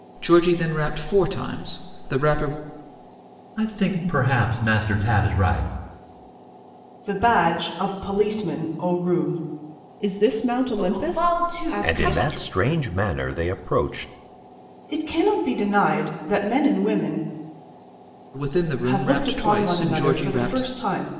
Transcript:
Georgie then rapped 4 times. The rapper... I think perhaps Master Tad is right. The badge of Policeman O'Rue. Is this Mount Olympus? And in that strange manner they approached. It cannot be denied that men and women within the room rapped twice, and Georgie rapped... for the first time.